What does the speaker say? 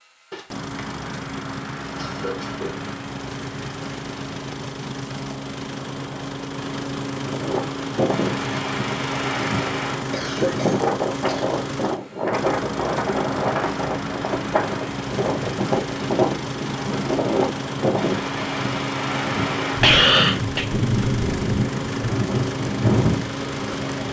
(no speech)